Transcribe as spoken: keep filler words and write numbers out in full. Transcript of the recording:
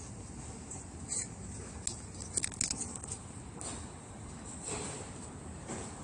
(no speech)